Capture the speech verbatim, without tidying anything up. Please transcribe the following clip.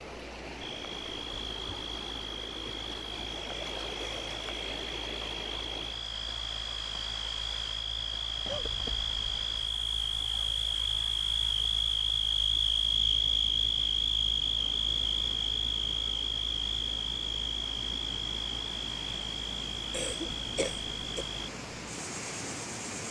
(no speech)